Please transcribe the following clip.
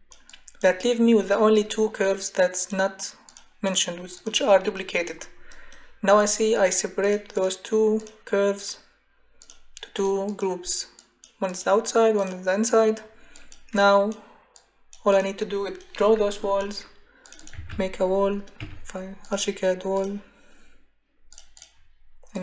That leave me with the only two curves that's not mentioned, which are duplicated. Now I separate those two curves to two groups. One is the outside, one is the inside. Now all I need to do is draw those walls, make a wall, Archicad wall,